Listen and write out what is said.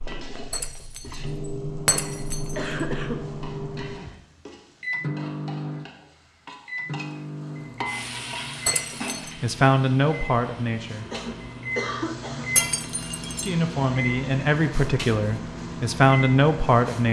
is found in no part of nature. Uniformity in every particular is found in no part of nature.